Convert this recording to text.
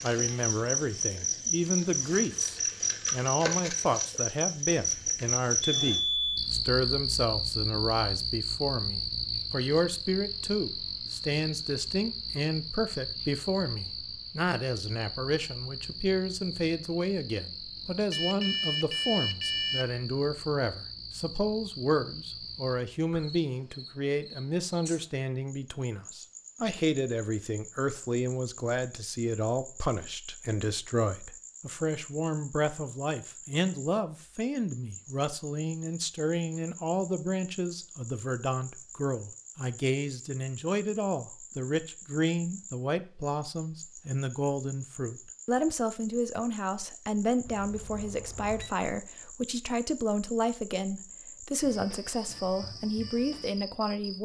I remember everything, even the griefs, and all my thoughts that have been and are to be, stir themselves and arise before me. For your spirit, too, stands distinct and perfect before me, not as an apparition which appears and fades away again, but as one of the forms that endure forever. Suppose words or a human being to create a misunderstanding between us. I hated everything earthly and was glad to see it all punished and destroyed. A fresh warm breath of life and love fanned me, rustling and stirring in all the branches of the verdant grove. I gazed and enjoyed it all, the rich green, the white blossoms, and the golden fruit. Led himself into his own house and bent down before his expired fire, which he tried to blow into life again. This was unsuccessful, and he breathed in a quantity of